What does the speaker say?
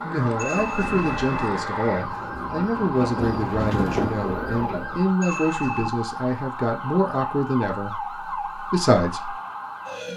No, I prefer the gentlest of all. I never was a very good rider, as you know, and in the grocery business I have got more awkward than ever. Besides,